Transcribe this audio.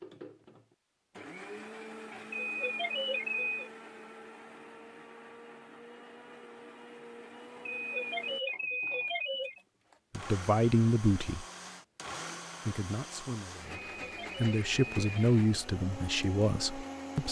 Dividing the booty. They could not swim away, and their ship was of no use to them as she was.